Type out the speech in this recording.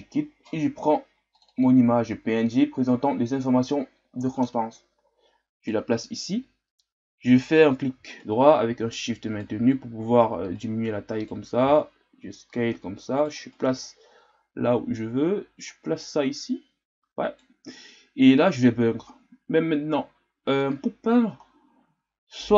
type et je prends mon image PNG présentant des informations de transparence. Je la place ici. Je fais un clic droit avec un shift maintenu pour pouvoir diminuer la taille comme ça. Je scale comme ça. Je place là où je veux. Je place ça ici. Ouais. Et là, je vais peindre. Mais maintenant, pour peindre, soit